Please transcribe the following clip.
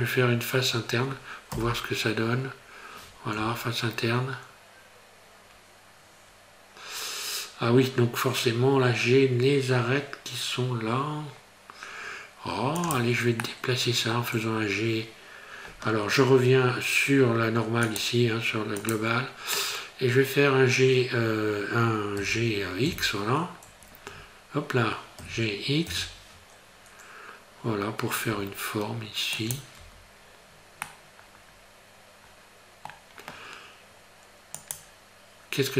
Je vais faire une face interne pour voir ce que ça donne. Voilà, face interne. Ah oui, donc forcément là j'ai les arêtes qui sont là. Oh, allez, je vais déplacer ça en faisant un G. Alors je reviens sur la normale ici, hein, sur la globale. Et je vais faire un GX, voilà. Hop là, GX. Voilà, pour faire une forme ici. Qu'est-ce que